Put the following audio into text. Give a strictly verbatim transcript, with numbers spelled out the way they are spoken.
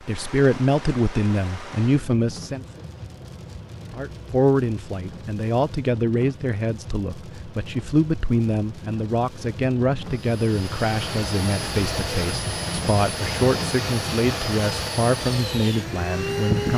Their spirit melted within them, and Euphemus sent Art forward in flight, and they all together raised their heads to look, but she flew between them, and the rocks again rushed together and crashed as they met face to face. Spot, a short sickness laid to rest far from his native land, when the